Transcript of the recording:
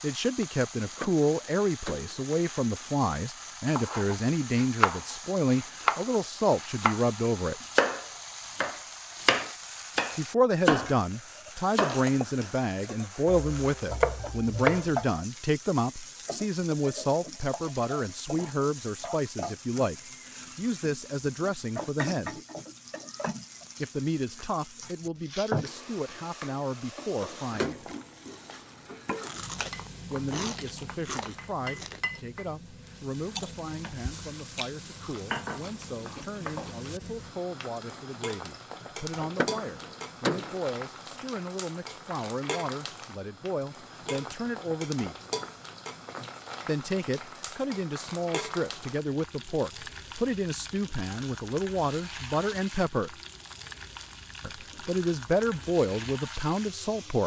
It should be kept in a cool, airy place away from the flies, and if there is any danger of it spoiling, a little salt should be rubbed over it. Before the head is done, tie the brains in a bag and boil them with it. When the brains are done, take them up, season them with salt, pepper, butter, and sweet herbs or spices if you like. Use this as a dressing for the head. If the meat is tough, it will be better to stew it half an hour before frying it. When the meat is sufficiently fried, take it up, remove the frying pan from the fire to cool. When so, turn in a little cold water for the gravy. Put it on the fire. When it boils, stir in a little mixed flour and water, let it boil, then turn it over the meat. Then take it, cut it into small strips together with the pork. Put it in a stew pan with a little water, butter, and pepper. But it is better boiled with a pound of salt pork.